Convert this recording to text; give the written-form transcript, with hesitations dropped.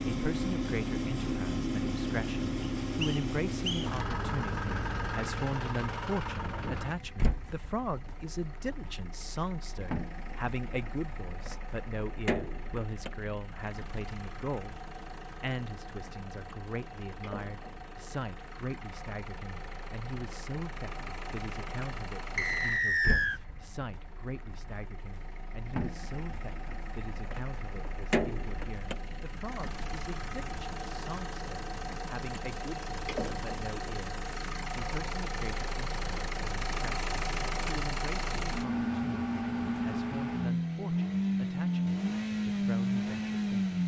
a person of greater enterprise than discretion, who in embracing an opportunity has formed an unfortunate attachment. The frog is a diligent songster, having a good voice but no ear, while his grill has a plating of gold, and his twistings are greatly admired. The sight greatly staggered him, and he was so affected that his account of it was incoherent. The frog is a diligent songster, having a good voice but no ear, a person of greater enterprise than discretion, who in embracing an opportunity has formed an unfortunate attachment. The throne he ventured into